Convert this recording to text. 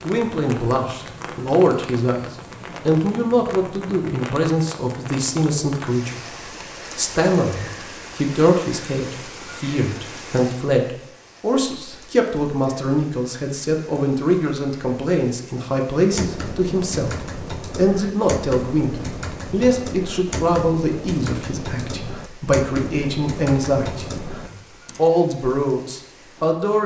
Gwynplaine blushed, lowered his eyes, and knew not what to do in presence of this innocent creature. Stammering, he turned his head, feared, and fled. Ursus kept what Master Nicholls had said of intriguers and complaints in high places to himself, and did not tell Gwynplaine, lest it should trouble the ease of his acting by creating anxiety. "Old brutes! Adore